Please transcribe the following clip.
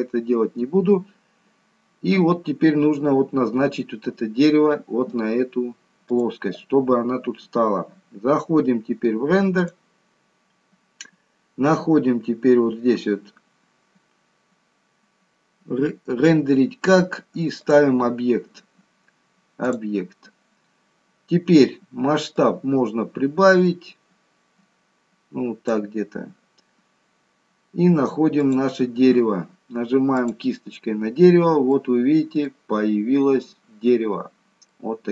это делать не буду. И вот теперь нужно вот назначить вот это дерево вот на эту плоскость, чтобы она тут стала. Заходим теперь в рендер. Находим теперь вот здесь вот рендерить как и ставим объект. Теперь масштаб можно прибавить. Ну так где-то. И находим наше дерево. Нажимаем кисточкой на дерево. Вот вы видите, появилось дерево. Вот